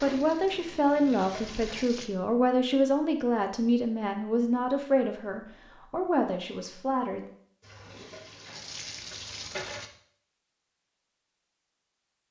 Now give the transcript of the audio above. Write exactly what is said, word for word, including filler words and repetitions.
But whether she fell in love with Petruchio, or whether she was only glad to meet a man who was not afraid of her, or whether she was flattered,